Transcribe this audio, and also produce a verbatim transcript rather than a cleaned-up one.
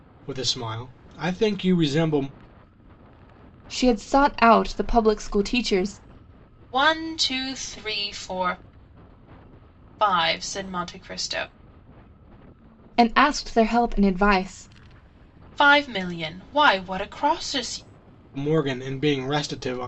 with a smile. "I think you resemble—" She had sought out the public school teachers. "One, two, three, four, five," said Monte Cristo. "And asked their help and advice." "Five million. Why, what a crossness!" Morgan, in being restitutive